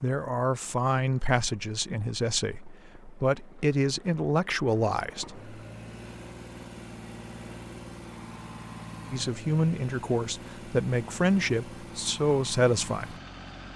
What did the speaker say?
There are fine passages in his essay, but it is intellectualized. Of human intercourse that make friendship so satisfying.